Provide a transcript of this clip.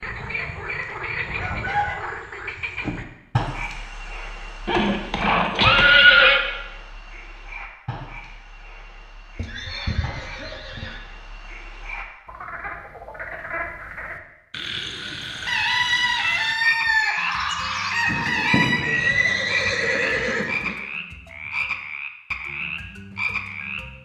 (no speech)